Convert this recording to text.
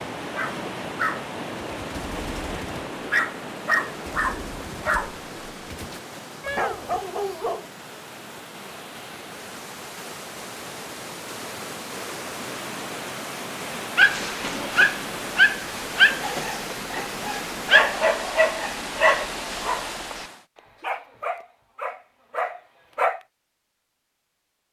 (no speech)